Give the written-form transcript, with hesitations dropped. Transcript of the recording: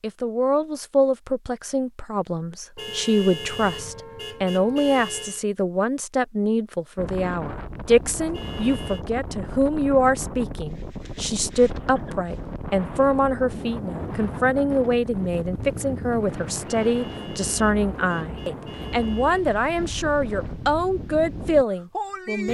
If the world was full of perplexing problems, she would trust and only ask to see the one step needful for the hour. "Dixon, you forget to whom you are speaking." She stood upright and firm on her feet now, confronting the waiting maid and fixing her with her steady, discerning eye. "And one that I am sure your own good feeling will make